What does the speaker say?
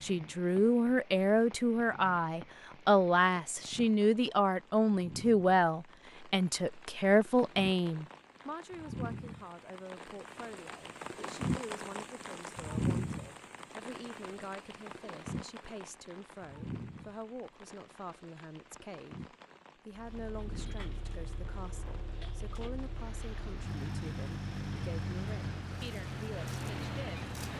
She drew her arrow to her eye. Alas, she knew the art only too well, and took careful aim. Marjorie was working hard over a portfolio, which she knew was one of the things Dora wanted. Every evening Guy could hear Phyllis as she paced to and fro, for her walk was not far from the hermit's cave. He had no longer strength to go to the castle, so calling a passing countryman to them, he gave him a ring. Peter and Felix each did,